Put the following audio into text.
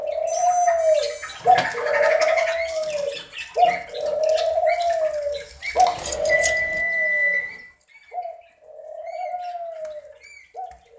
(no speech)